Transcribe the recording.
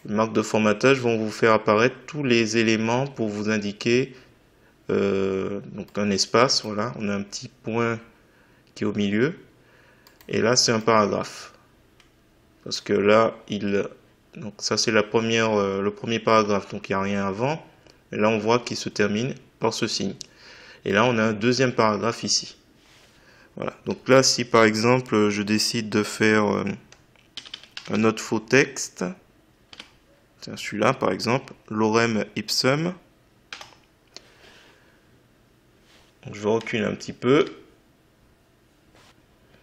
marques de formatage vont vous faire apparaître tous les éléments pour vous indiquer donc un espace. Voilà, on a un petit point qui est au milieu. Et là, c'est un paragraphe. Parce que là, donc ça c'est le premier paragraphe, donc il n'y a rien avant. Et là, on voit qu'il se termine par ce signe. Et là, on a un deuxième paragraphe ici. Voilà. Donc là, si par exemple, je décide de faire un autre faux texte, tiens, celui-là par exemple, lorem ipsum. Donc, je vais reculer un petit peu.